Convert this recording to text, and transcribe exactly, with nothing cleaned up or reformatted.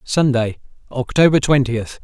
Sunday, October twentieth.